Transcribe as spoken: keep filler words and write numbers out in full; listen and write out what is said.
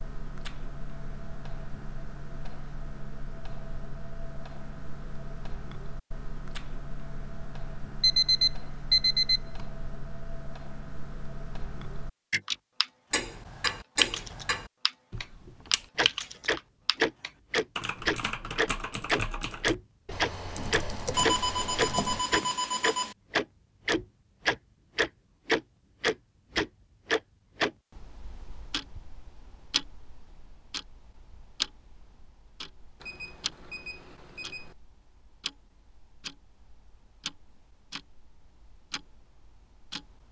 (no speech)